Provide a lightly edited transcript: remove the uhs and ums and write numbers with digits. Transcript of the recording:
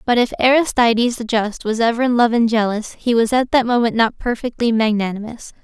But if Aristides the Just was ever in love and jealous, he was at that moment not perfectly magnanimous.